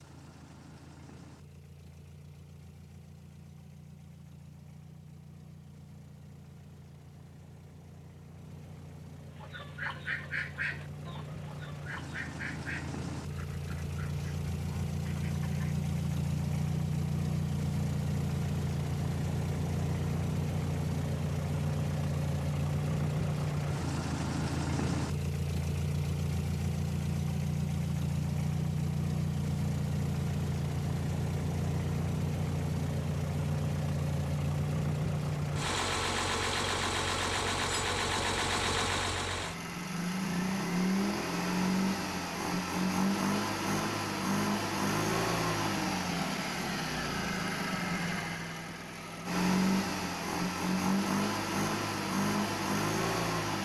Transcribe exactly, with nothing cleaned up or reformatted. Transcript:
(no speech)